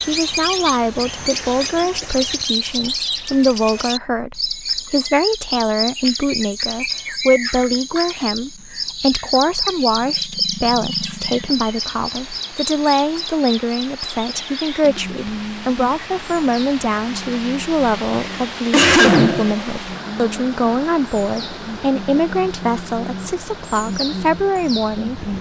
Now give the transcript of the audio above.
He was now liable to the vulgarest persecution from the vulgar herd. His very tailor and bootmaker would beleaguer him, and coarse unwashed bailiffs take him by the collar. The delay, the lingering, upset even Gertrude, and brought her for a moment down to the usual level of bleak womanhood. Children going on board an emigrant vessel at 6 o'clock on a February morning